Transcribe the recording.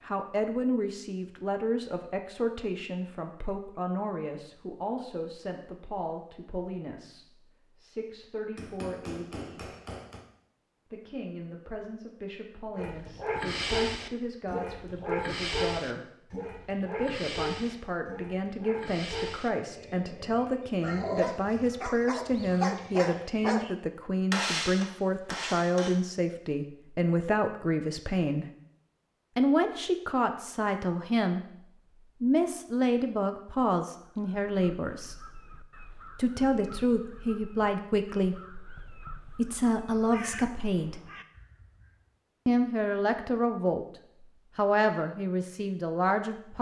how Edwin received letters of exhortation from Pope Honorius, who also sent the pall to Paulinus. 634 AD. The king, in the presence of Bishop Paulinus, gave thanks to his gods for the birth of his daughter. And the bishop, on his part, began to give thanks to Christ, and to tell the king that by his prayers to him he had obtained that the queen should bring forth the child in safety, and without grievous pain. And when she caught sight of him, Miss Ladybug paused in her labors. "To tell the truth," he replied quickly, "it's a love escapade." Him her electoral vote. However, he received a large